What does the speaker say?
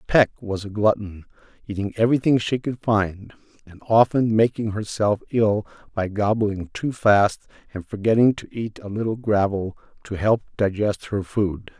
Peck was a glutton, eating everything she could find, and often making herself ill by gobbling too fast and forgetting to eat a little gravel to help digest her food.